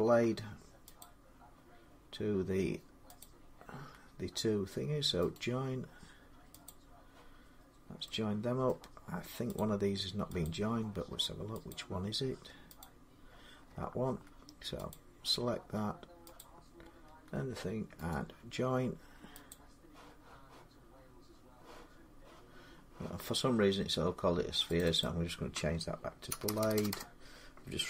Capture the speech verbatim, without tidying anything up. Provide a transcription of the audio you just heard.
blade to the the two thingies, so join. Let's join them up. I think one of these is not being joined, but let's have a look. Which one is it? That one. So select that, then the thing, and join. Well, for some reason it's all called it a sphere, so I'm just going to change that back to blade. Just